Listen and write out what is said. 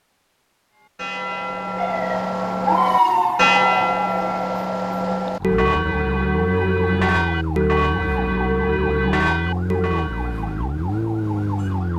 (no speech)